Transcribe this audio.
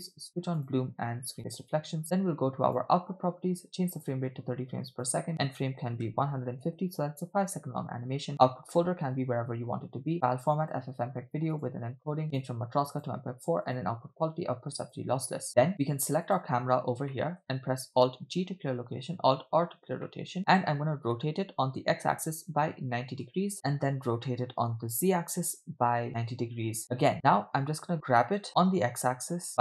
switch on bloom and screen-based reflections. Then we'll go to our output properties, change the frame rate to 30 frames per second, and frame can be 150, so that's a 5-second long animation. Output folder can be wherever you want it to be. File format FFmpeg video with an encoding range from Matroska to MPEG-4 and an output quality of perceptually lossless. Then we can select our camera over here and press Alt-G to clear location, Alt-R to clear rotation, and I'm going to rotate it on the x-axis by 90 degrees and then rotate it on the z-axis by 90 degrees again. Now I'm just going to grab it on the x-axis